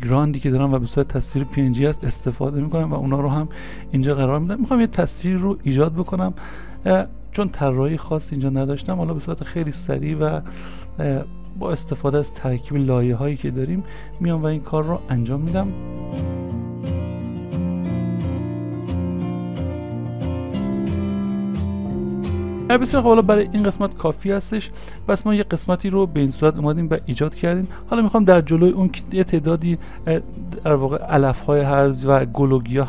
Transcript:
گراندی که دارم و به صورت تصویر PNG است استفاده میکنم و اونا رو هم اینجا قرار میدم. میخوام یه تصویر رو ایجاد بکنم، چون طراحی خاص اینجا نداشتم، حالا به صورت خیلی سریع و با استفاده از ترکیب لایه هایی که داریم میام و این کار رو انجام میدم. بسیار حالا برای این قسمت کافی هستش. بس ما یه قسمتی رو به این صورت اومدیم و ایجاد کردیم. حالا میخوام در جلوی اون یه تعدادی در واقع علف های هرز و گل و گیاه